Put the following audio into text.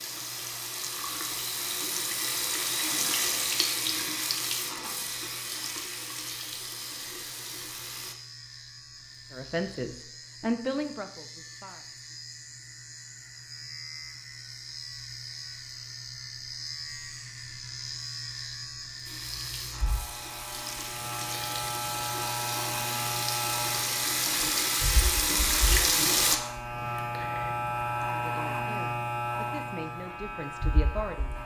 Offences, and filling Brussels with spies. But this made no difference to the authorities.